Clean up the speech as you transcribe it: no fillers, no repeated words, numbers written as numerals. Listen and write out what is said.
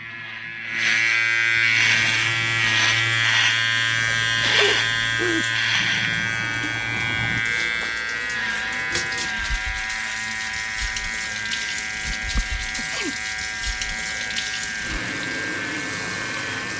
(no speech)